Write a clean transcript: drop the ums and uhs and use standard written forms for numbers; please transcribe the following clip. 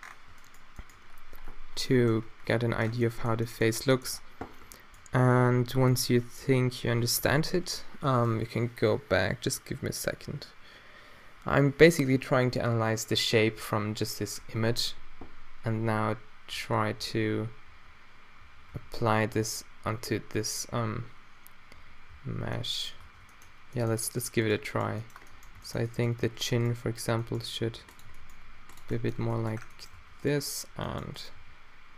to get an idea of how the face looks. And once you think you understand it, you can go back. Just give me a second. I'm basically trying to analyze the shape from just this image and now try to apply this onto this mesh. Yeah, let's give it a try. So I think the chin, for example, should be a bit more like this, and